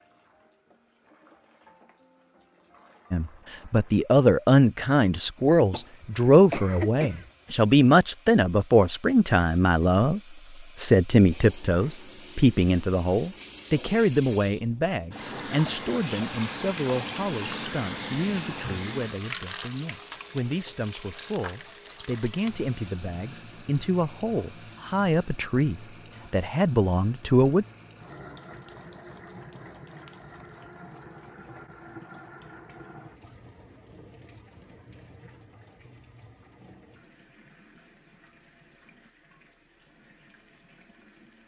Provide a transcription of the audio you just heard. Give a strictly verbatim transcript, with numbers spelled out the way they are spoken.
But the other unkind squirrels drove her away. "Shall be much thinner before springtime, my love," said Timmy Tiptoes, peeping into the hole. They carried them away in bags, and stored them in several hollow stumps near the tree where they had built their nest. When these stumps were full, they began to empty the bags into a hole high up a tree that had belonged to a wood.